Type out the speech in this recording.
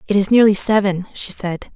"It is nearly 7, she said.